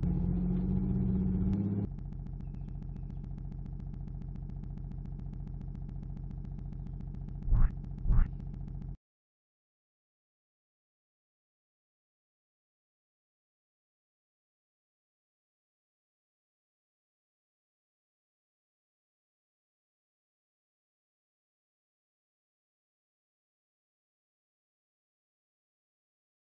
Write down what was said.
(no speech)